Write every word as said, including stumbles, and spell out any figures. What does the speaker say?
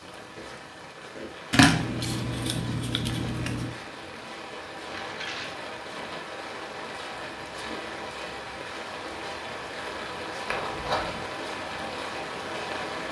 (no speech)